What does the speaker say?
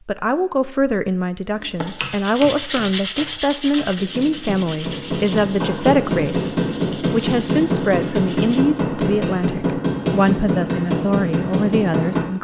But I will go further in my deductions, and I will affirm that this specimen of the human family is of the Japhetic race, which has since spread from the Indies to the Atlantic, one possessing authority over the others in